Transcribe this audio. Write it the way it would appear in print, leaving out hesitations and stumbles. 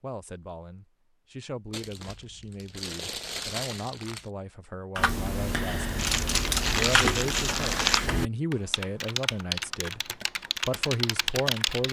Well, said Balin, she shall bleed as much as she may bleed, but I will not lose the life of her while my life lasts. Wherever goes his heart. And he would essay it as other knights did. But for he was poor and poorly